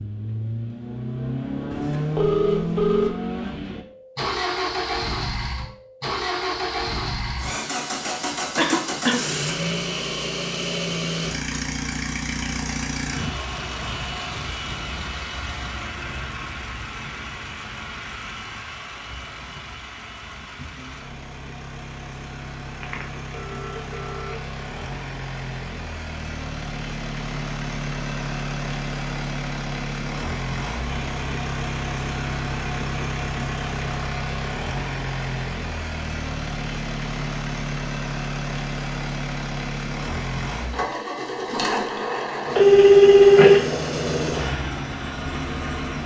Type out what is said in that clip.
(no speech)